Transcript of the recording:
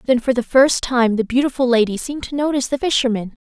Then for the first time the beautiful lady seemed to notice the fisherman.